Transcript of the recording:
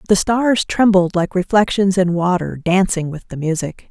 The stars trembled like reflections in water dancing with the music.